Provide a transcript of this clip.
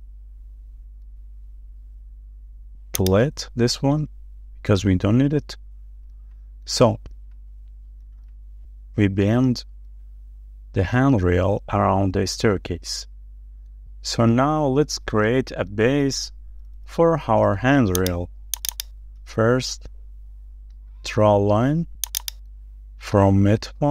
delete this one because we don't need it. So we bend the handrail around the staircase. So now let's create a base for our handrail. First, draw a line from midpoint